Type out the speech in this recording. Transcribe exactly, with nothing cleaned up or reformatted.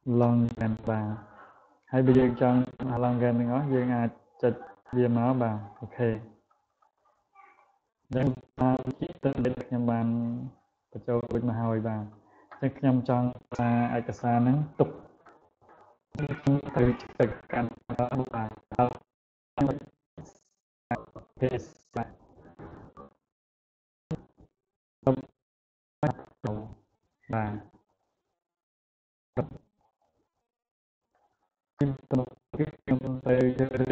lòng gan bà hay bây giờ trong lòng gan ngó dương ai chật viêm máu vào ok đang ta chỉ tên để nhằm bàn cho bên mà hồi vào chắc nhằm trong là ai cả xa nắng tục từ từ căn đó là và